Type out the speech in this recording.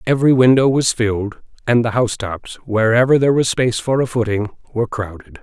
Every window was filled, and the housetops, wherever there was space for a footing, were crowded.